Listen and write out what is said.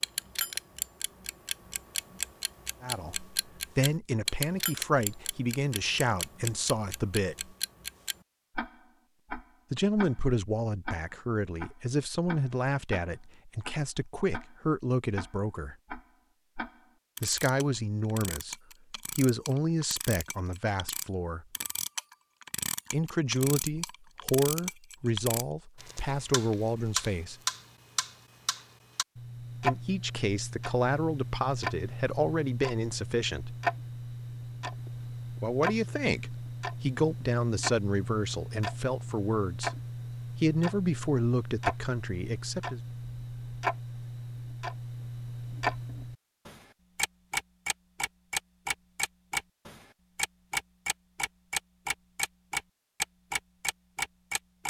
battle. Then, in a panicky fright, he began to shout and saw at the bit. The gentleman put his wallet back hurriedly, as if someone had laughed at it, and cast a quick, hurt look at his broker. The sky was enormous. He was only a speck on the vast floor. Incredulity, horror, resolve passed over Waldron's face. In each case, the collateral deposited had already been insufficient. Well, what do you think? He gulped down the sudden reversal and felt for words. He had never before looked at the country except as...